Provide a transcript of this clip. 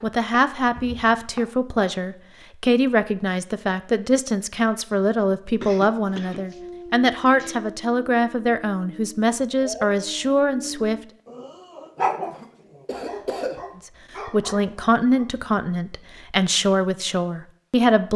With a half-happy, half-tearful pleasure, Katie recognized the fact that distance counts for little if people love one another, and that hearts have a telegraph of their own whose messages are as sure and swift, which link continent to continent and shore with shore. He had a